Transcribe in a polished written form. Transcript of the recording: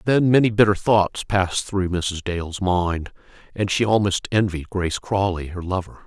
Then many bitter thoughts passed through Mrs. Dale's mind, and she almost envied Grace Crawley, her lover.